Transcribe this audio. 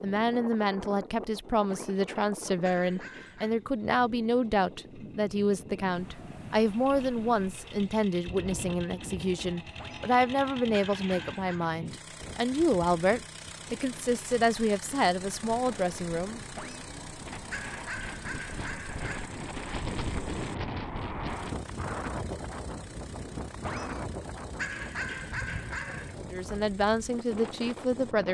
The man in the mantle had kept his promise to the Transteverin, and there could now be no doubt that he was the Count. I have more than once intended witnessing an execution, but I have never been able to make up my mind. And you, Albert? It consisted, as we have said, of a small dressing room, and advancing to the chief of the brotherhood.